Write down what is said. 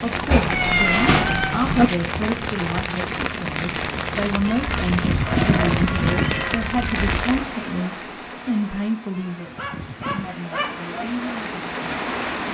Of course, then, after their first delight had subsided, they were most anxious to see the Emperor, but had to be constantly and painfully warned not to do anything.